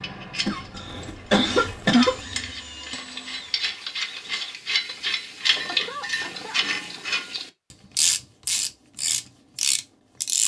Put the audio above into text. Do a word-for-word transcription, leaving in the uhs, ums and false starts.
(no speech)